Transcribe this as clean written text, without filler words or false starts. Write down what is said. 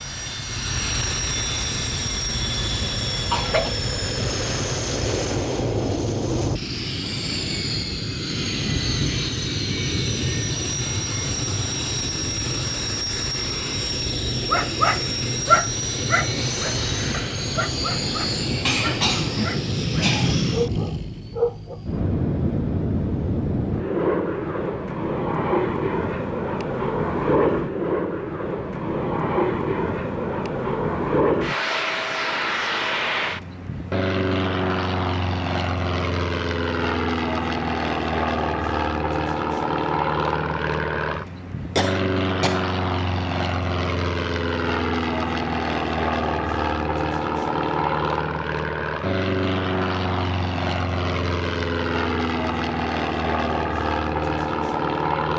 (no speech)